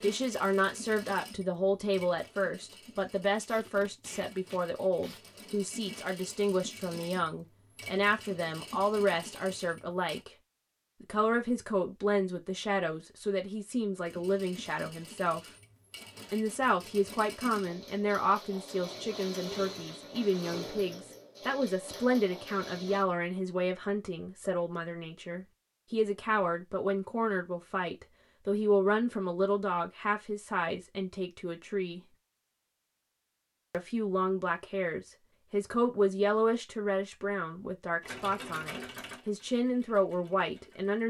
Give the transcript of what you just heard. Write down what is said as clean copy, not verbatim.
Dishes are not served up to the whole table at first, but the best are first set before the old, whose seats are distinguished from the young, and after them all the rest are served alike. The color of his coat blends with the shadows, so that he seems like a living shadow himself. In the South he is quite common, and there often steals chickens and turkeys, even young pigs. That was a splendid account of Yowler and his way of hunting, said Old Mother Nature. He is a coward, but when cornered will fight, though he will run from a little dog half his size and take to a tree. A few long black hairs. His coat was yellowish to reddish brown, with dark spots on it. His chin and throat were white, and underneath